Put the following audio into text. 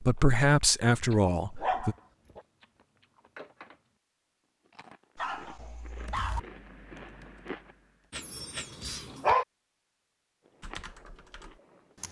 But perhaps, after all,